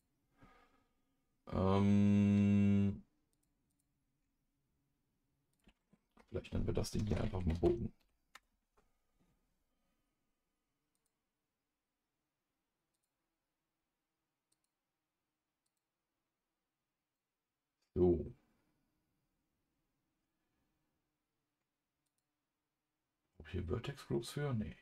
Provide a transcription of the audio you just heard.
Vielleicht nennen wir das Ding hier einfach mal Bogen. So. Ob hier Vertex Groups für? Nee.